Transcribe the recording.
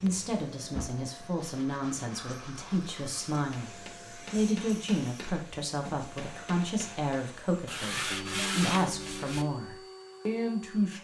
Instead of dismissing his fulsome nonsense with a contemptuous smile, Lady Georgina perked herself up with a conscious air of coquetry and asked for more.